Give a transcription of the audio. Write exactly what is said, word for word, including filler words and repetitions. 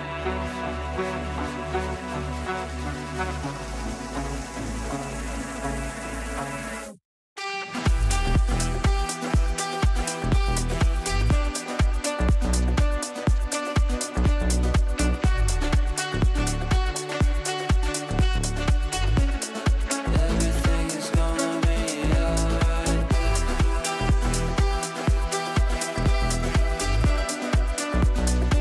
(no speech)